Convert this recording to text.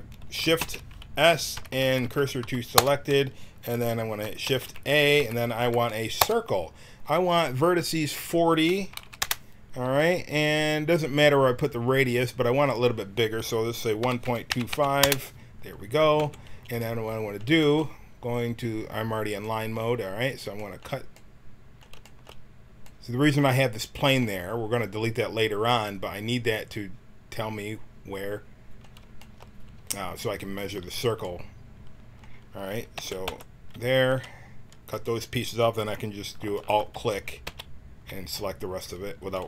Shift S and cursor to selected, and then I want to Shift A, and then I want a circle. I want vertices 40. All right, and doesn't matter where I put the radius, but I want it a little bit bigger, so let's say 1.25. There we go. And then what I want to do, I'm already in line mode. All right, so I'm going to cut. So the reason I have this plane there, we're going to delete that later on, but I need that to tell me where, so I can measure the circle. All right, so there, cut those pieces off, then I can just do Alt-click and select the rest of it without